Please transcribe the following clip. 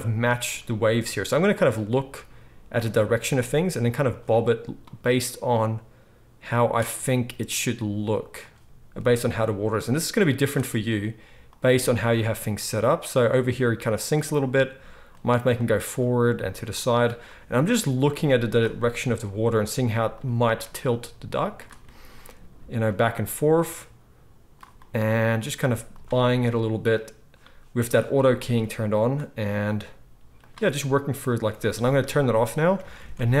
match the waves here. So I'm going to kind of look at the direction of things and then kind of bob it based on how I think it should look, based on how the water is. And this is going to be different for you based on how you have things set up. So over here, it kind of sinks a little bit. Might make them go forward and to the side. And I'm just looking at the direction of the water and seeing how it might tilt the duck, you know, back and forth, and just kind of eyeing it a little bit with that auto keying turned on, and yeah, just working through it like this. And I'm going to turn that off now. And now